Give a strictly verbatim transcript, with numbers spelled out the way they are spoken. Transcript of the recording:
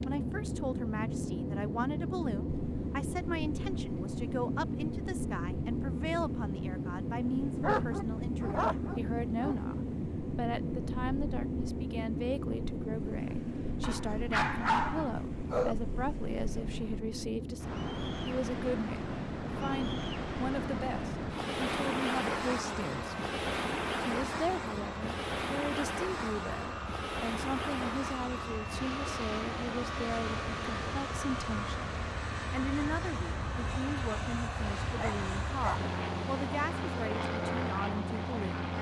When I first told Her Majesty that I wanted a balloon, I said my intention was to go up into the sky and prevail upon the air god by means of a personal interview. He heard no knock, but at the time the darkness began vaguely to grow gray. She started out from her pillow, as abruptly as if she had received a sign. He was a good man, a fine man, one of the best. He told me how the place stares. He was there, however, very distinctly there, and something in his attitude seemed to say that he was there with a complex intention. And in another week, the Queen's workmen had finished the balloon car. While the gas was ready to be turned on into the balloon,